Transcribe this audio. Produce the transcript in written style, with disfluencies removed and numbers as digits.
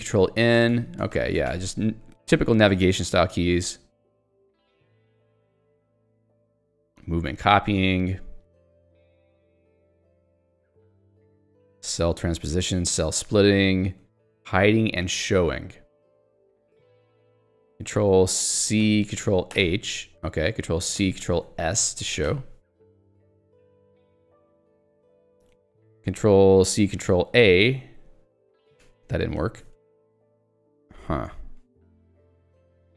Control N. Okay, yeah, just typical navigation style keys. Movement copying. Cell transposition, cell splitting, hiding and showing. Control C, Control H. Okay, Control C, Control S to show. Control C, Control A. That didn't work. Huh.